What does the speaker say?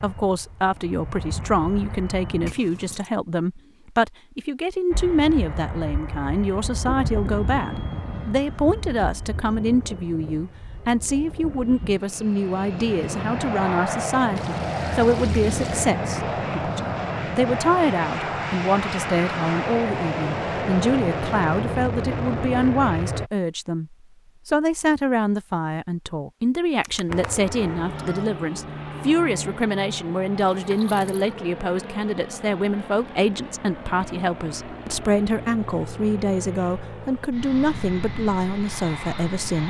Of course, after you're pretty strong, you can take in a few just to help them. But if you get in too many of that lame kind, your society'll go bad. They appointed us to come and interview you and see if you wouldn't give us some new ideas how to run our society so it would be a success. They were tired out and wanted to stay at home all the evening, and Julia Cloud felt that it would be unwise to urge them. So they sat around the fire and talked. In the reaction that set in after the deliverance, furious recrimination were indulged in by the lately opposed candidates, their womenfolk, agents and party helpers. Sprained her ankle 3 days ago and could do nothing but lie on the sofa ever since.